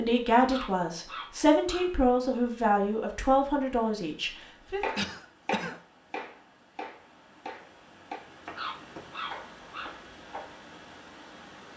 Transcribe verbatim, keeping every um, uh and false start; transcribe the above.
Egad it was. Seventeen pearls of a value of twelve hundred dollars each.